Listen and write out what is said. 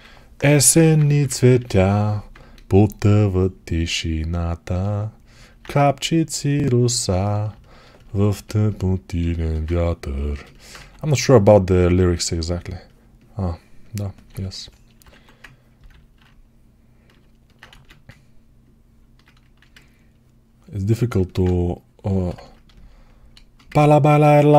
Есенни цветя потъват тишината, капчици роса в тъпотилен вятър. I'm not sure about the lyrics exactly. Да, yes. It's difficult to...